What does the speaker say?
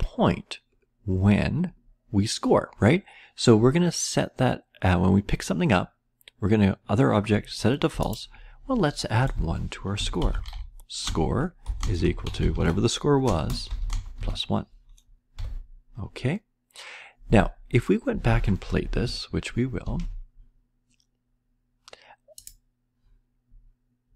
point when we score, right? So we're going to set that when we pick something up, we're going to other object, set it to false. Well, let's add 1 to our score. Score is equal to whatever the score was plus 1. Okay. Now, if we went back and played this, which we will,